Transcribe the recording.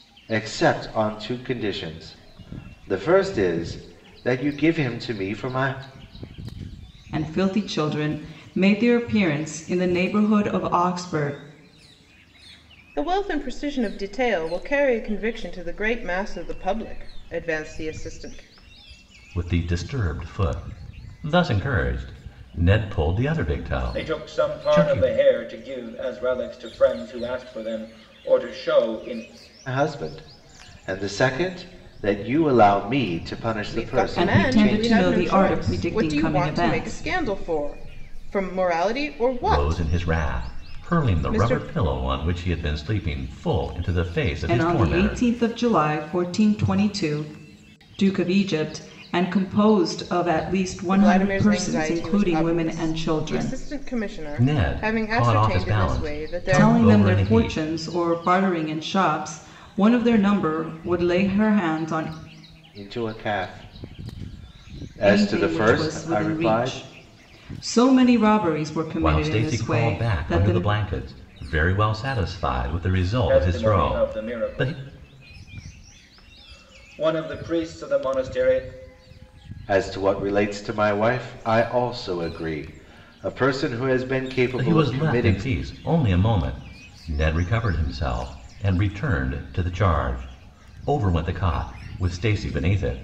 except on 2 conditions. The first is that you give him to me for my... And filthy children made their appearance in the neighborhood of Augsburg. The wealth and precision of detail will carry a conviction to the great mass of the public, advanced the assistant. With the disturbed foot, thus encouraged, Ned pulled the other big towel. They took some part of the hair to give as relics to friends who asked for them, or to show in... My husband. And the second, that you allow me to punish the person. And pretended to know the art of predicting coming events. What do you want to make a scandal for? From morality or what? Rose in his wrath, hurling the rubber pillow on which he had been sleeping full into the face of his tormentor. And on the 18th of July, 1422, Duke of Egypt, and composed of at least 100 persons, including women and children. The assistant commissioner, Ned, having ascertained in this way that telling them their fortunes or bartering in shops, one of their number would lay her hands on into a calf. As to the first, I replied, so many robberies were committed in this way back that under the blankets, very well satisfied with the result of his throw. One of the priests of the monastery. As to what relates to my wife, I also agree. A person who has been capable of committing... He was left in peace only a moment. Ned recovered himself and returned to the charge. Over went the cot, with Stacy beneath it.